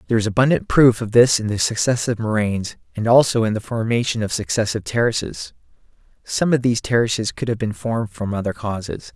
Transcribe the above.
There is abundant proof of this in the successive moraines and also in the formation of successive terraces. Some of these terraces could have been formed from other causes,